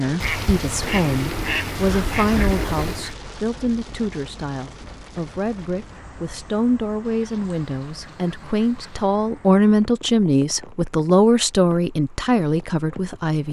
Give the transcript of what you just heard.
Edith's home was a fine old house built in the Tudor style, of red brick with stone doorways and windows, and quaint, tall, ornamental chimneys with the lower story entirely covered with ivy.